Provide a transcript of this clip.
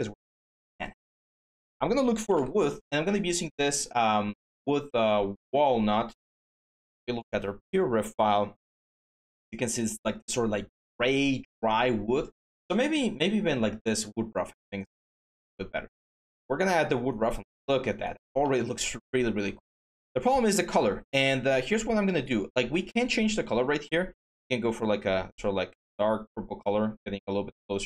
I'm going to look for wood, and I'm going to be using this wood walnut. If you look at our PureRef file, you can see it's like sort of like gray, dry wood. So maybe even like this wood rough things a bit better. We're going to add the wood rough, and look at that. It already looks really, really cool. The problem is the color, and here's what I'm going to do. Like, we can change the color right here. You can go for like a sort of like dark purple color, getting a little bit closer